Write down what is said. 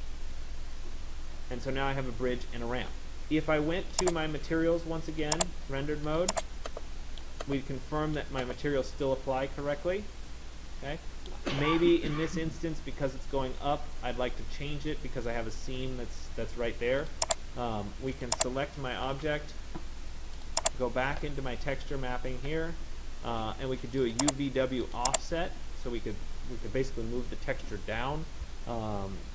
And so now I have a bridge and a ramp. If I went to my materials once again, rendered mode, we confirm that my materials still apply correctly. Okay. Maybe in this instance, because it's going up, I'd like to change it because I have a seam that's right there. We can select my object, go back into my texture mapping here, and we could do a UVW offset. So we could basically move the texture down.